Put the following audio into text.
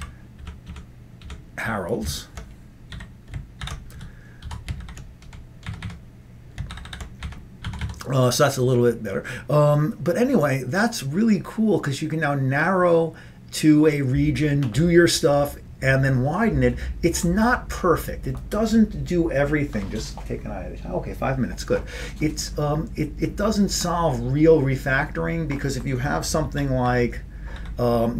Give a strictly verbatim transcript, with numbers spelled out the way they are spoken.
Harold's. Uh, so that's a little bit better. Um, but anyway, that's really cool because you can now narrow to a region, do your stuff, and then widen it. It's not perfect. It doesn't do everything. Just take an eye at it. Okay, five minutes, good. It's um, it, it doesn't solve real refactoring because if you have something like Um,